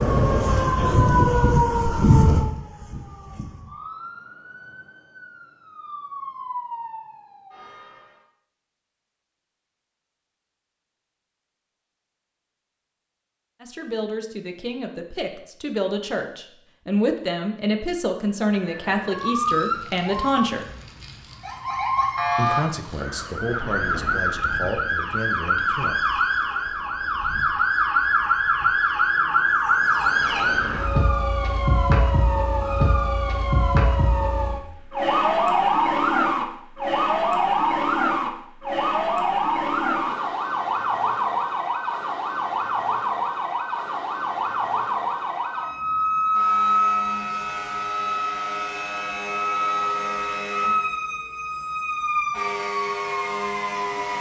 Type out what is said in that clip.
Master builders to the king of the Picts to build a church, and with them an epistle concerning the Catholic Easter and the tonsure. In consequence, the whole party was obliged to halt and again go into camp.